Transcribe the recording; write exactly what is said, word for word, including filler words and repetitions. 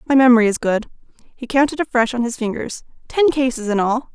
My memory is good. He counted afresh on his fingers. Ten cases in all.